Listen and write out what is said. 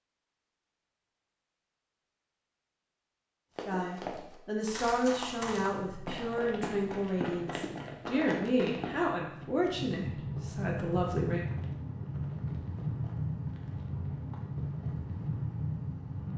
Sky, and the stars shone out with pure and tranquil radiance. "Dear me, how unfortunate!" sighed the lovely Ring.